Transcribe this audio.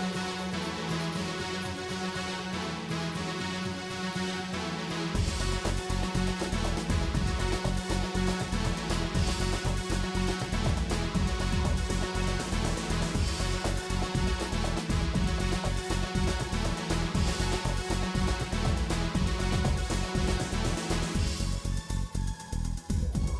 (no speech)